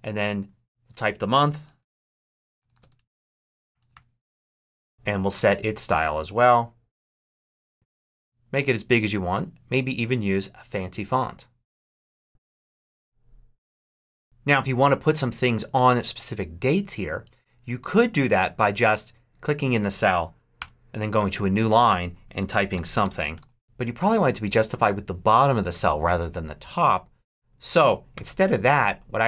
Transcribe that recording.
and then type the month. And we'll set its style as well. Make it as big as you want. Maybe even use a fancy font. Now if you want to put some things on specific dates here, you could do that by just clicking in the cell and then going to a new line and typing something. But you probably want it to be justified with the bottom of the cell rather than the top. So instead of that, what I